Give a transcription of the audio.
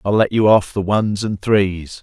I'll let you off the 1s and 3s.